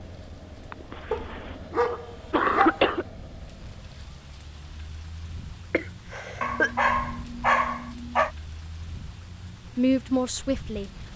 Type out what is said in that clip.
Moved more swiftly,